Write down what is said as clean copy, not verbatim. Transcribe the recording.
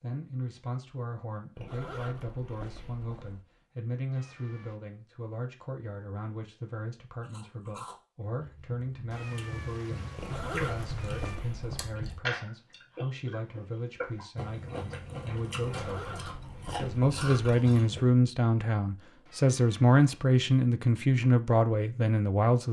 Then, in response to our horn, the great wide double doors swung open, admitting us through the building to a large courtyard around which the various departments were built. Or, turning to Mademoiselle Bourienne, we would ask her, in Princess Mary's presence, how she liked our village priests and icons, and would joke about them. He does most of his writing in his rooms downtown, says there's more inspiration in the confusion of Broadway than in the wilds of